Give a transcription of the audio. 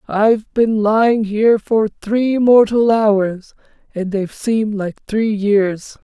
I've been lying here for 3 mortal hours, and they've seemed like 3 years.